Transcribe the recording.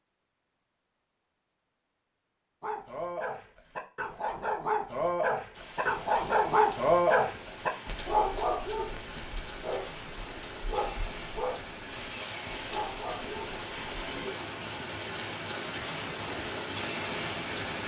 (no speech)